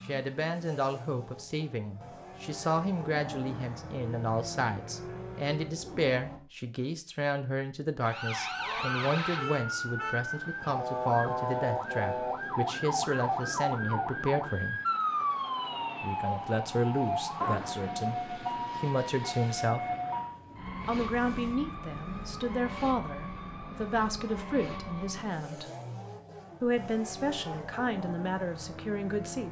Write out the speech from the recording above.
She had abandoned all hope of saving him. She saw him gradually hemmed in on all sides, and in despair she gazed round her into the darkness, and wondered whence he would presently come to fall into the death trap which his relentless enemy had prepared for him. "We cannot let her loose, that's certain," he muttered to himself. On the ground beneath them stood their father, with a basket of fruit in his hand, who had been specially kind in the matter of securing good seats.